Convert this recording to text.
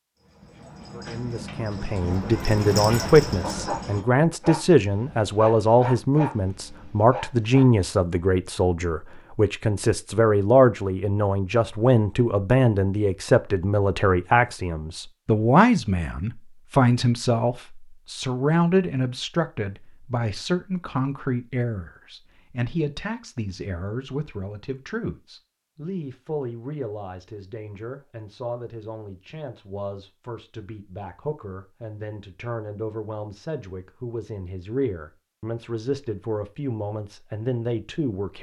In this campaign depended on quickness, and Grant's decision, as well as all his movements, marked the genius of the great soldier, which consists very largely in knowing just when to abandon the accepted military axioms. The wise man finds himself surrounded and obstructed by certain concrete errors, and he attacks these errors with relative truths. Lee fully realized his danger and saw that his only chance was first to beat back Hooker and then to turn and overwhelm Sedgwick, who was in his rear. The resisted for a few moments, and then they too were